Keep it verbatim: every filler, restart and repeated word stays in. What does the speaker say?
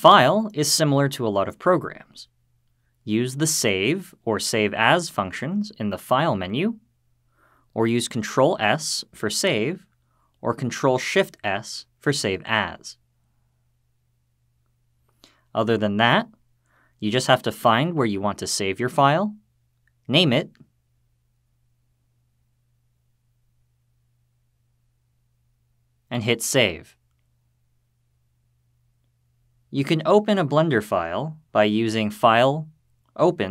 File is similar to a lot of programs. Use the Save or Save As functions in the File menu, or use Control S for Save, or Control Shift S for Save As. Other than that, you just have to find where you want to save your file, name it, and hit Save. You can open a Blender file by using File, Open,